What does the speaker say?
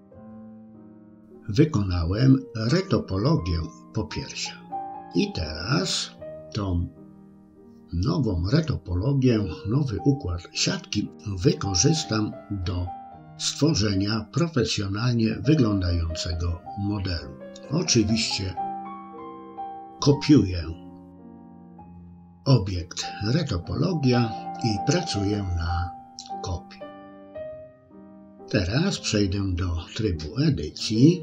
Wykonałem retopologię popiersia. I teraz tą nową retopologię, nowy układ siatki wykorzystam do stworzenia profesjonalnie wyglądającego modelu. Oczywiście kopiuję obiekt retopologia i pracuję na kopii. Teraz przejdę do trybu edycji